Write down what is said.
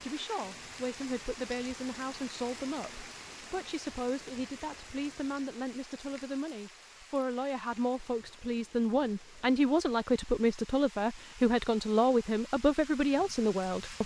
To be sure, Wakem had put the Baileys in the house and sold them up, but she supposed that he did that to please the man that lent Mr. Tulliver the money, for a lawyer had more folks to please than one, and he wasn't likely to put Mr. Tulliver, who had gone to law with him, above everybody else in the world.